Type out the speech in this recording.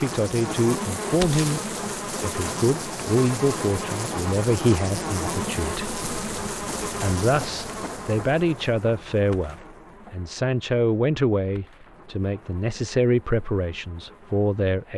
A2 inform him of his good or evil fortunes whenever he had an opportunity. And thus they bade each other farewell, and Sancho went away to make the necessary preparations for their